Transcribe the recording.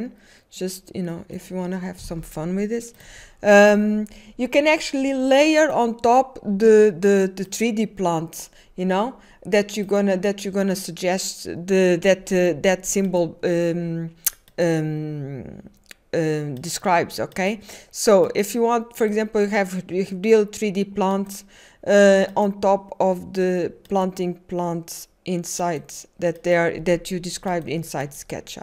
just, you know, if you want to have some fun with this. You can actually layer on top the 3D plant, you know, that you're gonna suggest that symbol describes. Okay, so if you want, for example, you have real 3D plants on top of the planting plants inside that you described inside SketchUp.